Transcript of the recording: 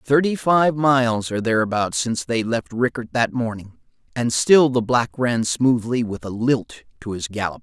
35 miles or thereabouts since they left Rickert that morning, and still the black ran smoothly with a lilt to his gallop.